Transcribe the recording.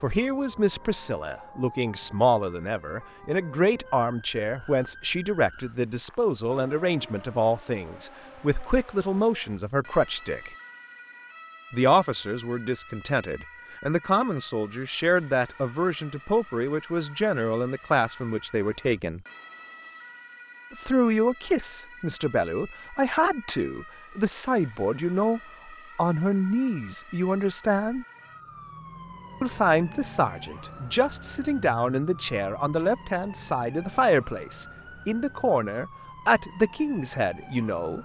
For here was Miss Priscilla, looking smaller than ever, in a great armchair whence she directed the disposal and arrangement of all things, with quick little motions of her crutch-stick. The officers were discontented, and the common soldiers shared that aversion to popery which was general in the class from which they were taken. "Threw you a kiss, Mr. Bellew. I had to. The sideboard, you know. On her knees, you understand? You'll find the sergeant just sitting down in the chair on the left-hand side of the fireplace, in the corner, at the King's Head, you know."